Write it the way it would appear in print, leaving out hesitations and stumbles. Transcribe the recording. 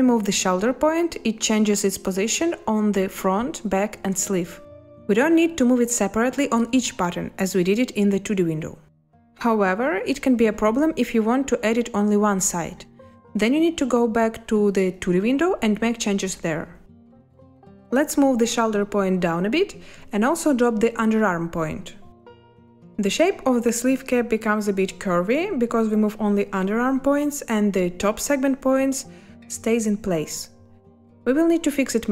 Remove the shoulder point, it changes its position on the front, back and sleeve. We don't need to move it separately on each button, as we did it in the 2D window. However, it can be a problem if you want to edit only one side. Then you need to go back to the 2D window and make changes there. Let's move the shoulder point down a bit and also drop the underarm point. The shape of the sleeve cap becomes a bit curvy because we move only underarm points and the top segment points stays in place. We will need to fix it